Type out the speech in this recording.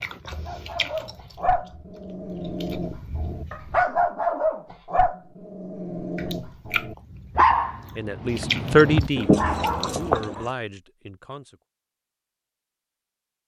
And at least 30 deep, you are obliged in consequence.